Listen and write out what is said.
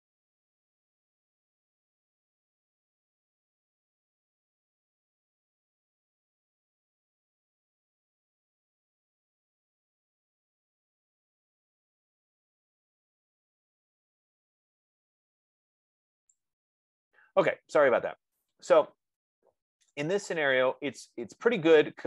Okay, sorry about that. So in this scenario, it's pretty good